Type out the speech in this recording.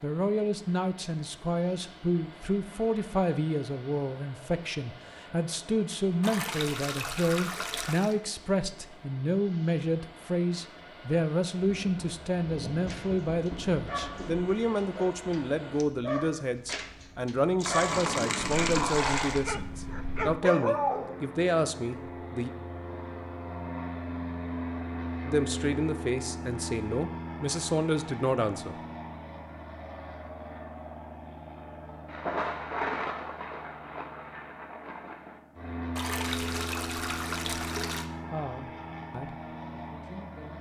The royalist knights and squires who, through 45 years of war and faction, had stood so manfully by the throne, now expressed in no measured phrase their resolution to stand as manfully by the church. Then William and the coachman let go the leaders' heads and, running side by side, swung themselves into their seats. Now tell me, if they ask me them straight in the face and say no? Mrs. Saunders did not answer.